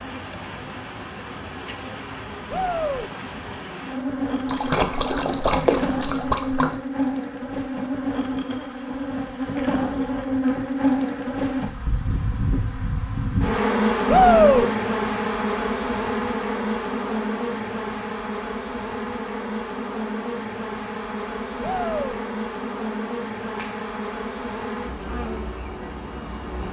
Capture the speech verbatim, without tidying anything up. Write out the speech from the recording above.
(no speech)